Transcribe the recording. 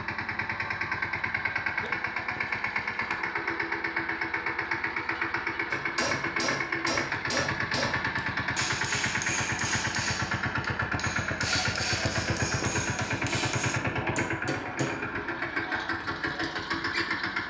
(no speech)